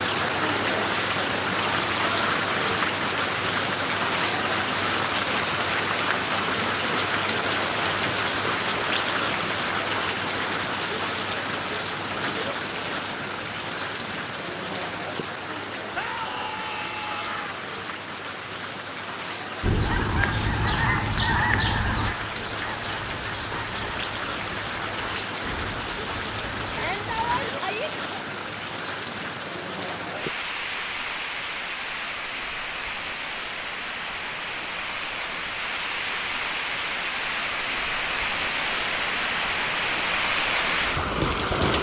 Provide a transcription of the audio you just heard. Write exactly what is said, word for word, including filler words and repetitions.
(no speech)